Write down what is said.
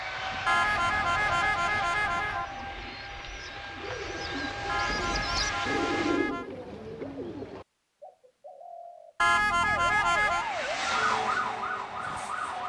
(no speech)